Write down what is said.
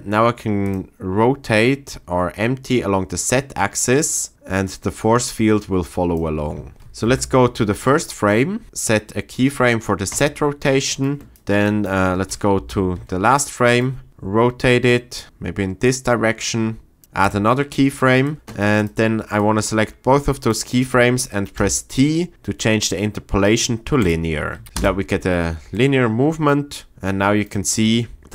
Now I can rotate our empty along the Z axis and the force field will follow along. So let's go to the first frame, set a keyframe for the Z rotation. Then let's go to the last frame, rotate it, maybe in this direction, add another keyframe, and then I want to select both of those keyframes and press T to change the interpolation to linear, so that we get a linear movement. And now you can see